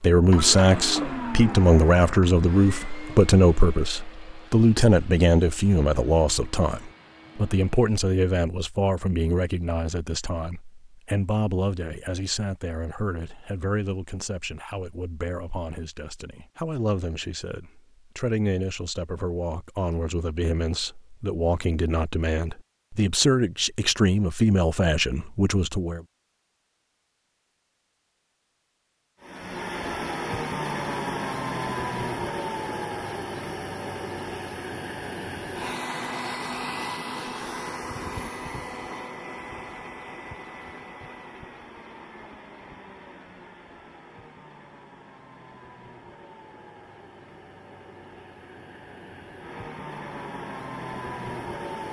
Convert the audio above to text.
They removed sacks, peeked among the rafters of the roof, but to no purpose. The lieutenant began to fume at the loss of time. But the importance of the event was far from being recognized at this time, and Bob Loveday, as he sat there and heard it, had very little conception how it would bear upon his destiny. "How I love them," she said, treading the initial step of her walk onwards with a vehemence that walking did not demand. The absurd extreme of female fashion, which was to wear